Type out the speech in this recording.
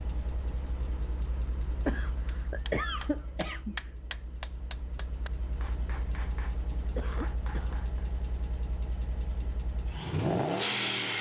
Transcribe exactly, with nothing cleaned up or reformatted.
(no speech)